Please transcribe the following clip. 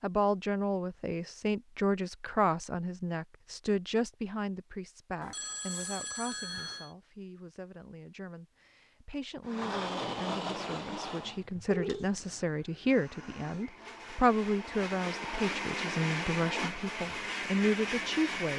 A bald general with a St. George's cross on his neck stood just behind the priest's back, and without crossing himself, he was evidently a German, patiently awaited the end of the service, which he considered it necessary to hear to the end, probably to arouse the patriotism of the Russian people, and knew that the chief way